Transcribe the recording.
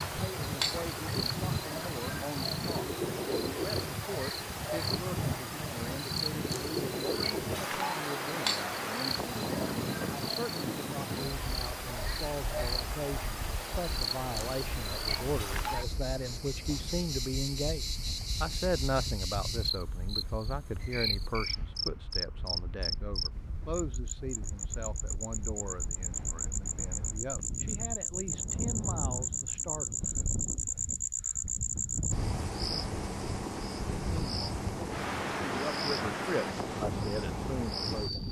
That's a violation of his orders as that in which he seemed to be engaged. I said nothing about this opening because I could hear any person's footsteps on the deck over me. Moses seated himself at one door of the engine room and then at the other. She had at least 10 miles the start of it. Upriver trip, I said, and soon floated.